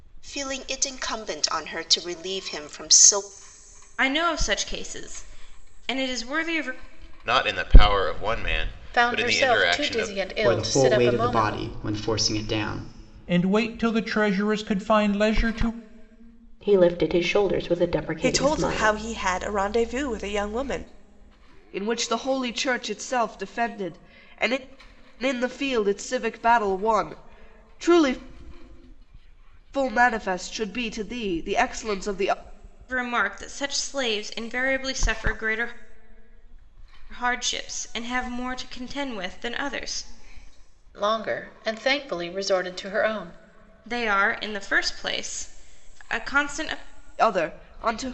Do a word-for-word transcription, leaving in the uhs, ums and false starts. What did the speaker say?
feeling it incumbent on her to relieve him from so... I know of such cases, and it is worthy of... Not in the power of one man, Found but in the interaction too dizzy of... and ill for the full weight of the body when forcing it down. And wait till the treasurers could find leisure to... He lifted his shoulders with a deprecating smile. He told her how he had a rendezvous with a young woman, in which the Holy Church itself defended, and it, in the field its civic battle won. Truly, full manifest should be to thee the excellence of the... Remark that such slaves invariably suffer greater hardships and have more to contend with than others. Longer, and thankfully resorted to her own. They are, in the first place, a constant other unto